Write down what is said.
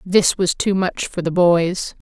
This was too much for the boys.